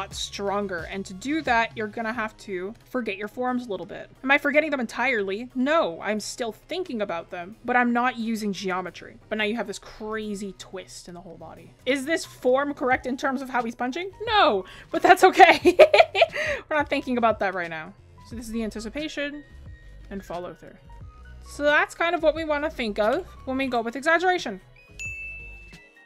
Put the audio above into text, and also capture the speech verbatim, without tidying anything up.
stronger, and to do that you're gonna have to forget your forms a little bit. Am I forgetting them entirely? No, I'm still thinking about them, but I'm not using geometry. But now you have this crazy twist in the whole body. Is this form correct in terms of how he's punching? No, but that's okay. We're not thinking about that right now. So this is the anticipation and follow through. So that's kind of what we want to think of when we go with exaggeration.